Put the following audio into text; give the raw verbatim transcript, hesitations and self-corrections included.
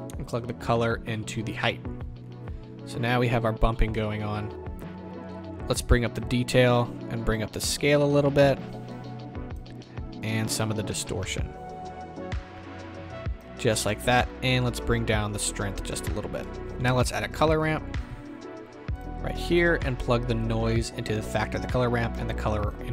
and plug the color into the height. So now we have our bumping going on. Let's bring up the detail and bring up the scale a little bit and some of the distortion. Just like that, and let's bring down the strength just a little bit. Now let's add a color ramp right here and plug the noise into the factor of the color ramp and the color